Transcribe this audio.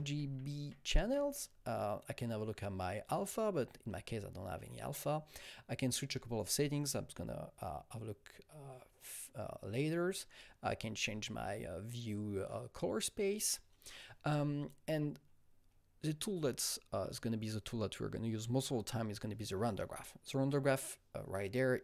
RGB channels. I can have a look at my alpha, but in my case I don't have any alpha. I can switch a couple of settings. I'm just gonna have a look later. I can change my view color space, and the tool that's is going to be the tool that we're going to use most of the time is going to be the render graph. The render graph right there